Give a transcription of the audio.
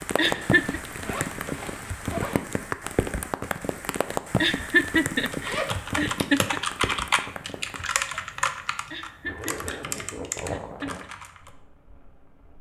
(no speech)